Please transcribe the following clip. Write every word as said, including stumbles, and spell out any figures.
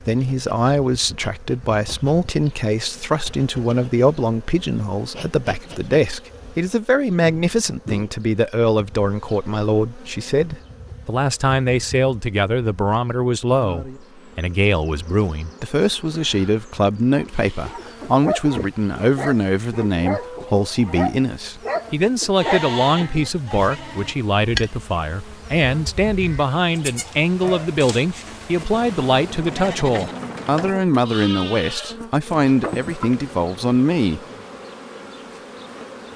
Then his eye was attracted by a small tin case thrust into one of the oblong pigeonholes at the back of the desk. "It is a very magnificent thing to be the Earl of Dorincourt, my lord," she said. The last time they sailed together, the barometer was low, and a gale was brewing. The first was a sheet of club notepaper, on which was written over and over the name Halsey B. Innes. He then selected a long piece of bark, which he lighted at the fire, and, standing behind an angle of the building, he applied the light to the touch hole. Other and mother in the West, I find everything devolves on me.